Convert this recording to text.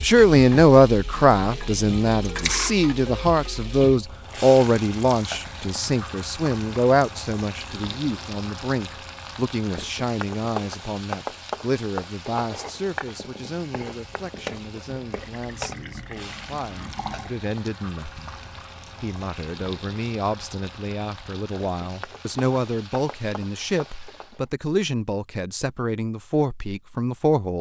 Surely in no other craft, as in that of the sea, do the hearts of those already launched to sink or swim go out so much to the youth on the brink, looking with shining eyes upon that glitter of the vast surface which is only a reflection of his own glances full of fire. But it ended in nothing, he muttered over me obstinately after a little while. There was no other bulkhead in the ship but the collision bulkhead separating the forepeak from the forehold.